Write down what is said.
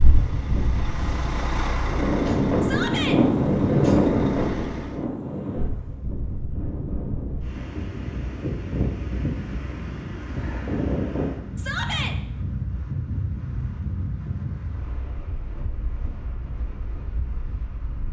Stop it! Stop it!